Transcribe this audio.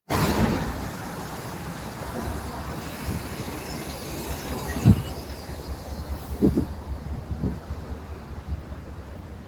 (no speech)